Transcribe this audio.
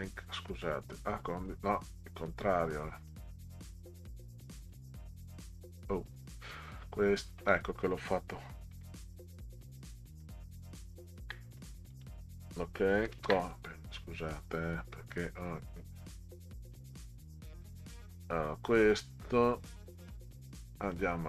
Scusate, no, il contrario. Oh, questo, ecco che l'ho fatto. Ok, scusate, perché questo andiamo